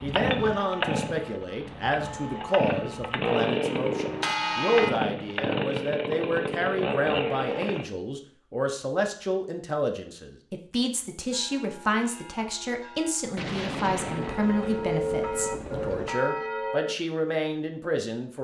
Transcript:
He then went on to speculate as to the cause of the planet's motion. The old idea was that they were carried round by angels or celestial intelligences. It feeds the tissue, refines the texture, instantly beautifies, and permanently benefits. Torture, but she remained in prison for